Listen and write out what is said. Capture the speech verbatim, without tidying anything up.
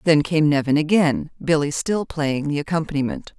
Then came Nevin again, Billy still playing the accompaniment.